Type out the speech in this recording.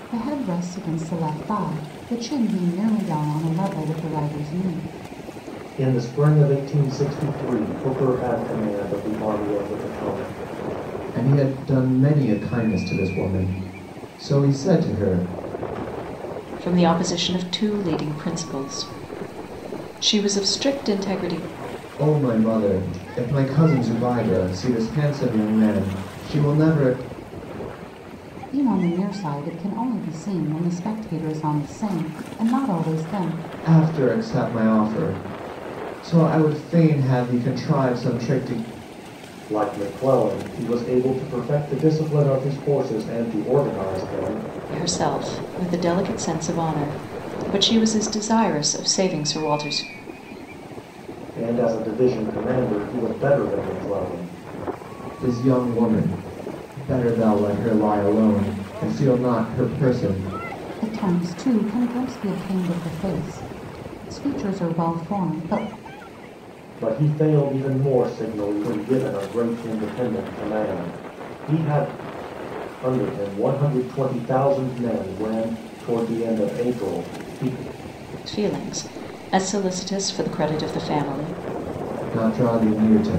The head rests against the left thigh, the chin being nearly down on a level with the rider's knee. In the spring of 1863, Hooker had command of the Army of the Potomac. And he had done many a kindness to this woman. So he said to her, from the opposition of 2 leading principals. She was of strict integrity. Oh, my mother, if my cousin Zubaida see this handsome young man, she will never... Being on the near side, it can only be seen when the spectator is on the same, and not always then. After accept my offer. So I would fain have thee contrive some trick to... Like McClellan, he was able to perfect the discipline of his forces and to organize them. Herself, with a delicate sense of honor, but she was as desirous of saving Sir Walter's. And as a division commander, he was better than McClellan. This young woman, better thou let her lie alone, and feel not her person. At times, too, can a glimpse be obtained of her face. Its features are well formed, but he failed even more signally when given a great independent command. He had under him 120,000 men when, toward the end of April, feelings, as solicitous for the credit of the family. Not draw thee near to